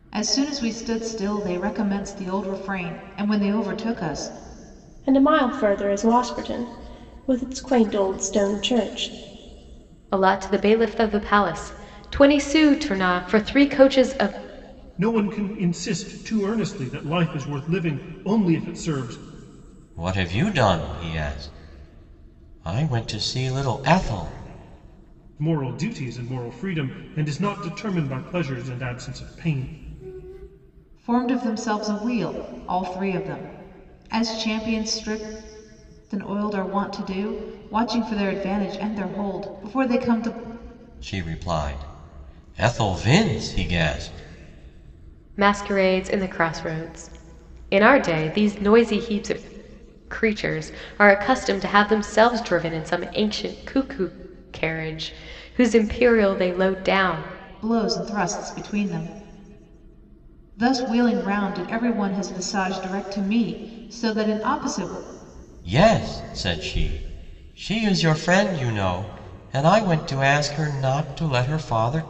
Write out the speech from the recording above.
As soon as we stood still, they recommenced the old refrain, and when they overtook us. And a mile further is Wasperton, with its quaint old stone church. Allot to the bailiff of the palace 20 sous tourna for 3 coaches of... No one can insist too earnestly that life is worth living only if it serves. What have you done? He asked. I went to see little Ethel. Moral duties and moral freedom, and is not determined by pleasures and absence of pain. Formed of themselves a wheel, all 3 of them, as champions stripped and oiled are wont to do, watching for their advantage and their hold, before they come to... She replied. Ethel wins, he gasped. Masquerades in the crossroads. In our day, these noisy heaps of creatures are accustomed to have themselves driven in some ancient cuckoo carriage, whose imperial they load down. Blows and thrusts between them. Thus wheeling round, and every one his visage direct to me, so that in opposite... Yes, said she. She is your friend, you know, and I went to ask her not to let her father